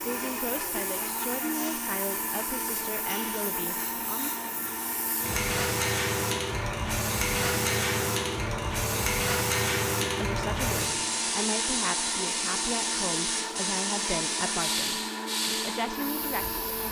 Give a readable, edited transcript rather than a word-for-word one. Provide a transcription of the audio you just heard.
It was engrossed by the extraordinary silence of his sister and Willoughby. Under such a roof, I might perhaps be as happy at home as I have been at Barton. Addressing me directly,